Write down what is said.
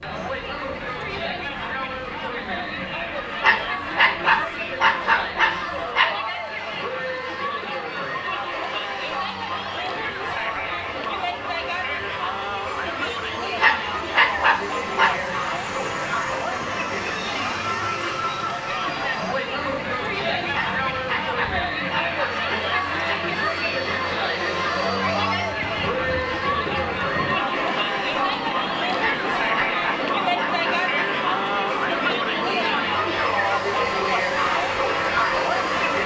(no speech)